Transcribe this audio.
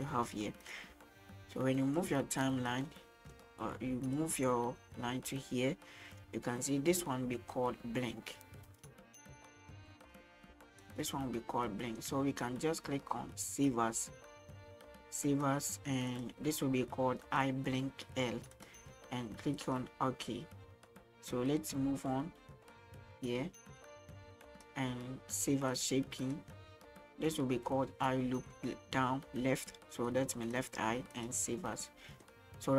you have here. So when you move your timeline or you move your line to here, you can see this one will be called blink. This one will be called blink. So we can just click on save as, and this will be called iBlinkL, and click on OK. So let's move on here and save as shaping. This will be called eye loop down left, so that's my left eye, and save as. So